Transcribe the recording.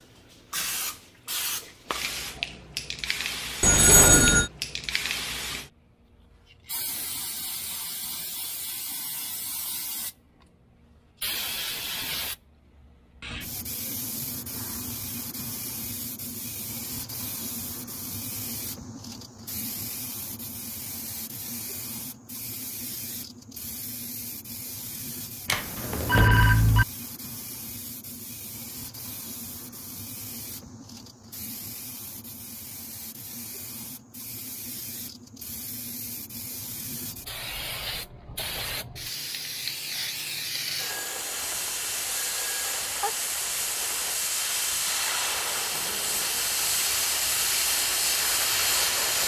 (no speech)